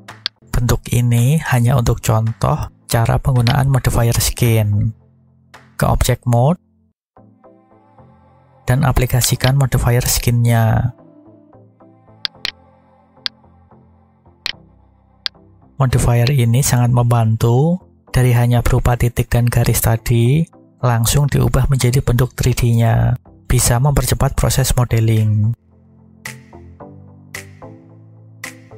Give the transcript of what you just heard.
Bentuk ini hanya untuk contoh cara penggunaan modifier skin. Ke Object Mode, dan aplikasikan modifier skinnya. Modifier ini sangat membantu, dari hanya berupa titik dan garis tadi, langsung diubah menjadi bentuk 3D-nya. Bisa mempercepat proses modeling.